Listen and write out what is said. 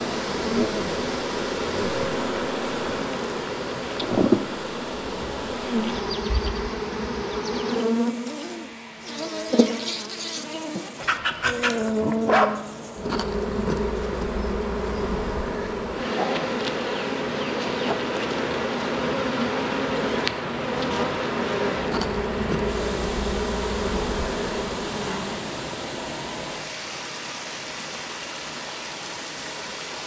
(no speech)